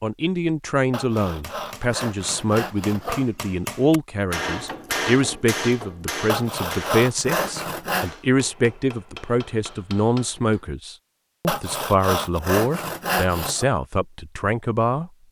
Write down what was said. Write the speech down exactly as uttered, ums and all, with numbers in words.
On Indian trains alone, passengers smoke with impunity in all carriages, irrespective of the presence of the fair sex and irrespective of the protest of non-smokers. As far as Lahore, bound south up to Tranquebar,